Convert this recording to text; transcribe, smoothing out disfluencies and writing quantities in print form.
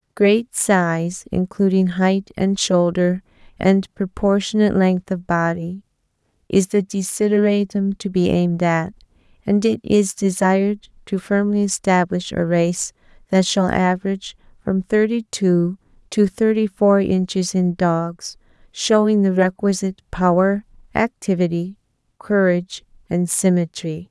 Great size, including height and shoulder and proportionate length of body, is the desideratum to be aimed at, and it is desired to firmly establish a race that shall average from 32 to 34 inches in dogs, showing the requisite power, activity, courage, and symmetry.